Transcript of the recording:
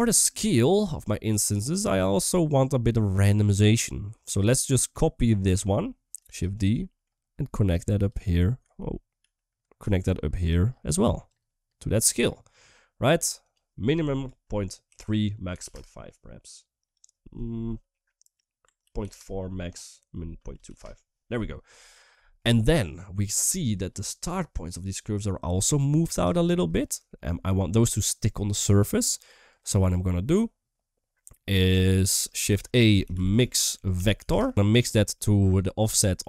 For the skill of my instances, I also want a bit of randomization. So let's just copy this one, Shift D, and connect that up here. Oh, connect that up here as well to that skill, right? Minimum 0.3, max 0.5 perhaps. 0.4 max, 0.25. There we go. And then we see that the start points of these curves are also moved out a little bit. I want those to stick on the surface. So what I'm gonna do is Shift A, mix vector. I'm gonna mix that to the offset